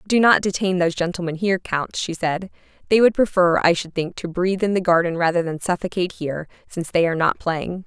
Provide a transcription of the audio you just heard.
"Do not detain those gentlemen here, Count," she said. "They would prefer, I should think, to breathe in the garden rather than suffocate here, since they are not playing."